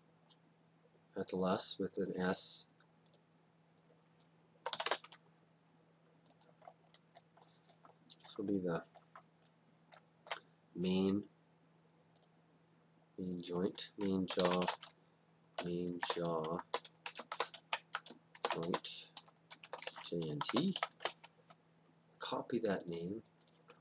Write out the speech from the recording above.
Atlas with an S. This will be the main joint, main jaw joint, JNT. Copy that name,